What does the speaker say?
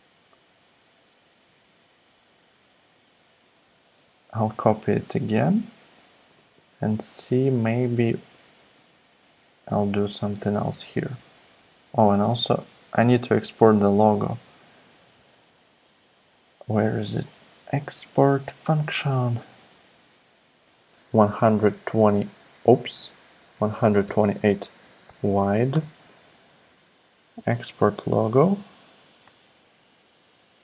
I'll copy it again and see, maybe I'll do something else here. Oh, and also I need to export the logo. Where is it? Export function. 128 wide. Export logo.